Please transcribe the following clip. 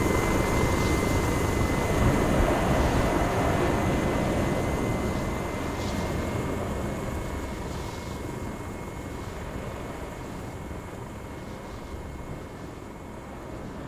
(no speech)